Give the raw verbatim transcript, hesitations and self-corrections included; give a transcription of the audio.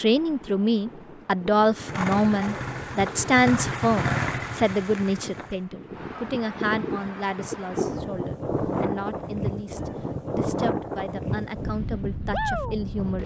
Raining through me, Adolph Norman, that stands firm, said the good natured painter, putting a hand on Ladislaw's shoulder, and not in the least disturbed by the unaccountable touch of ill humor